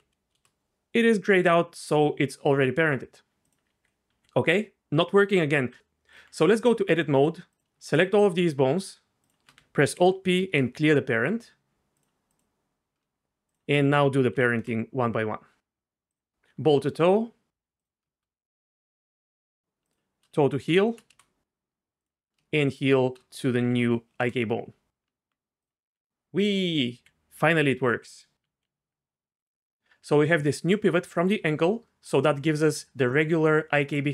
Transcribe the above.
It is grayed out, so it's already parented. Okay, not working again. So let's go to edit mode, select all of these bones, press Alt-P and clear the parent. And now do the parenting one by one. Ball to toe, toe to heel, and heel to the new IK bone. Finally it works. So we have this new pivot from the ankle, so that gives us the regular IK behavior.